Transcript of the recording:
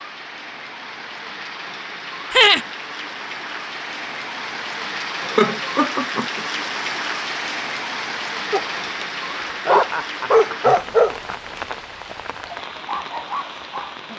(no speech)